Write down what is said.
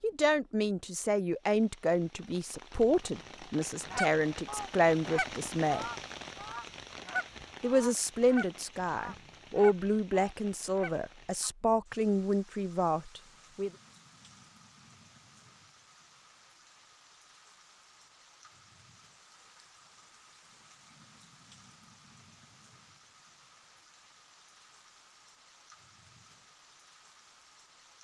"You don't mean to say you ain't going to be supported," Mrs. Tarrant exclaimed with dismay. There was a splendid sky, all blue, black and silver, a sparkling wintry vault, with